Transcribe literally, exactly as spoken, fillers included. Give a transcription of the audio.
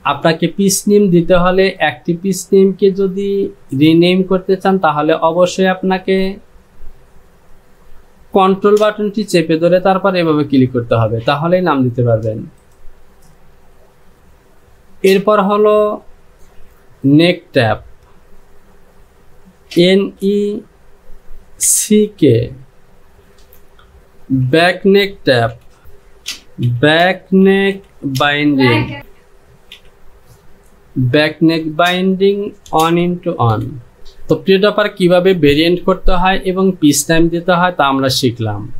আপনাকে piece name দিতে হলে একটি পিস নেমকে যদি রিনেম করতে চান তাহলে অবশ্যই আপনাকে কন্ট্রোল বাটনটি চেপে ধরে তারপর এভাবে ক্লিক করতে হবে, তাহলেই নাম দিতে পারবেন। এরপর হলো নেক tap, N E C K, back neck tap, back neck binding, back neck binding on into on. তো প্রিয় টপার কিভাবে ভেরিয়েন্ট করতে হয় এবং পিস টাইম দিতে হয় তা আমরা শিখলাম।